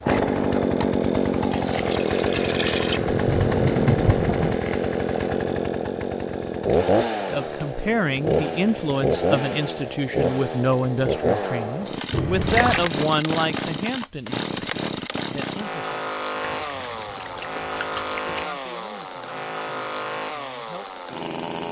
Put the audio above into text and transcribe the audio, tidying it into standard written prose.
Of comparing the influence of an institution with no industrial training with that of one like the Hampton Institute that